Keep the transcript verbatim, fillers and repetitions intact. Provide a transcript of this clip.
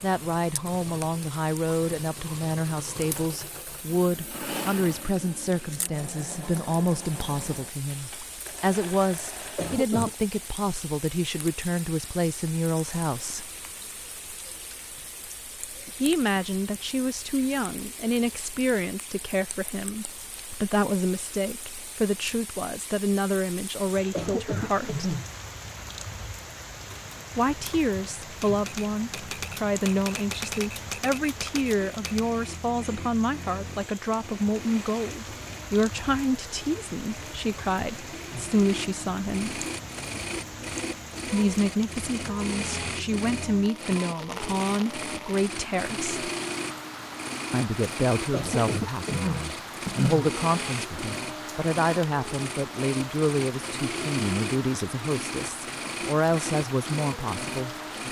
That ride home along the high road and up to the manor house stables would, under his present circumstances, have been almost impossible to him. As it was, he did not think it possible that he should return to his place in the Earl's house. He imagined that she was too young and inexperienced to care for him, but that was a mistake, for the truth was that another image already filled her heart. "Why tears, beloved one?" cried the gnome anxiously. "Every tear of yours falls upon my heart like a drop of molten gold." "You are trying to tease me," she cried, as soon as she saw him. These magnificent garments, she went to meet the gnome upon Great Terrace. Trying to get Belle to herself for half an hour and hold a conference with her, but it either happened that Lady Julia was too keen in her duties as a hostess, or else, as was more possible,